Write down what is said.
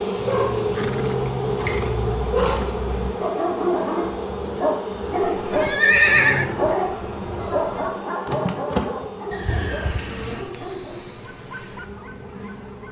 (no speech)